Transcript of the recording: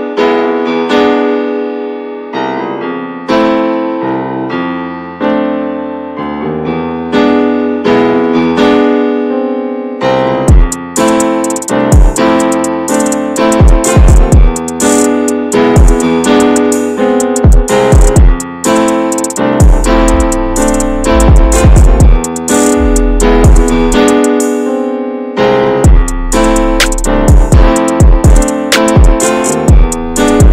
(no speech)